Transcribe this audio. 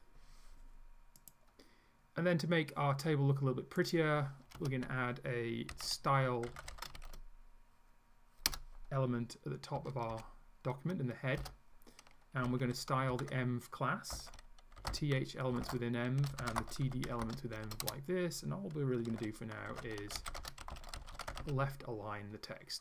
And then to make our table look a little bit prettier, we're going to add a style element at the top of our document in the head. And we're going to style the env class, th elements within env and the td elements with env like this. And all we're really going to do for now is left align the text.